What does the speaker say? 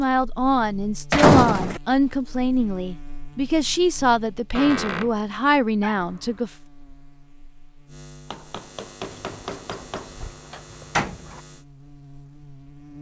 smiled on and still on uncomplainingly, because she saw that the painter who had high renown took a